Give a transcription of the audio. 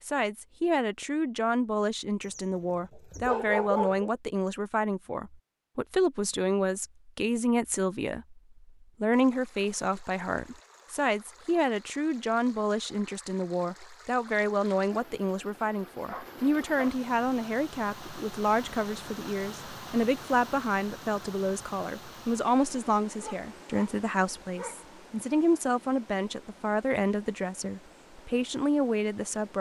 Besides, he had a true John Bullish interest in the war, without very well knowing what the English were fighting for. What Philip was doing was gazing at Sylvia, learning her face off by heart. Besides, he had a true John Bullish interest in the war, without very well knowing what the English were fighting for. When he returned, he had on a hairy cap with large covers for the ears, and a big flap behind that fell to below his collar, and was almost as long as his hair. Turned through the house place, and sitting himself on a bench at the farther end of the dresser, patiently awaited the sub